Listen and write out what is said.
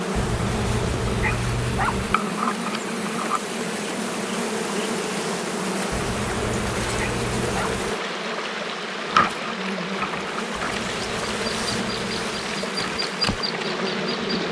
(no speech)